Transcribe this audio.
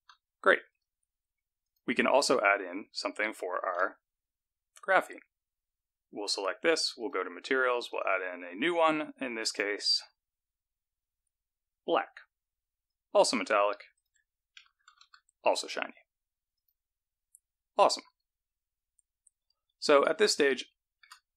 Great. We can also add in something for our graphene. We'll select this, we'll go to materials, we'll add in a new one, in this case, black. Also metallic, also shiny. Awesome. So at this stage,